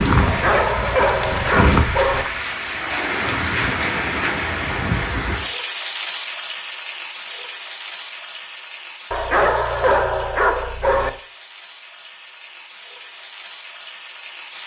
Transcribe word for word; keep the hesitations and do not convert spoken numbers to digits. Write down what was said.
(no speech)